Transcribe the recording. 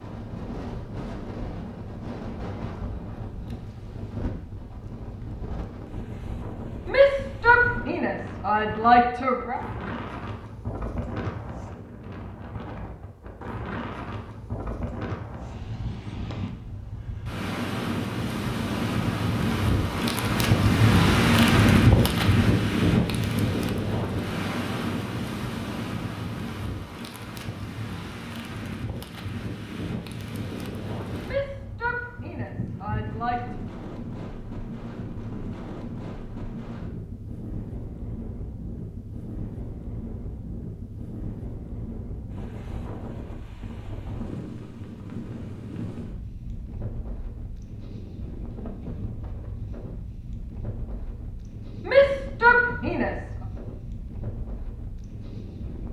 Mr. Penis, I'd like to wrap. Mr. Penis.